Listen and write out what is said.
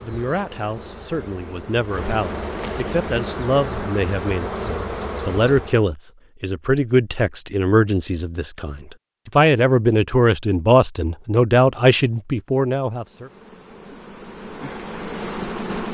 The Murat house certainly was never a palace, except as love may have made it so. "The letter killeth" is a pretty good text in emergencies of this kind. If I had ever been a tourist in Boston, no doubt I should before now have